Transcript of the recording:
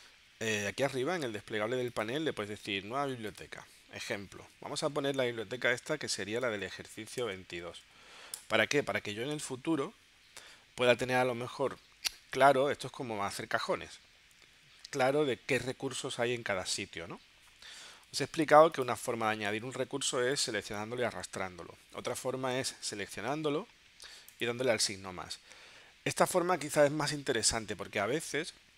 Aquí arriba en el desplegable del panel le puedes decir nueva biblioteca. Ejemplo, vamos a poner la biblioteca esta que sería la del ejercicio 22. ¿Para qué? Para que yo en el futuro pueda tener a lo mejor claro, esto es como hacer cajones, claro de qué recursos hay en cada sitio, ¿no? Os he explicado que una forma de añadir un recurso es seleccionándolo y arrastrándolo. Otra forma es seleccionándolo y dándole al signo más. Esta forma quizás es más interesante porque a veces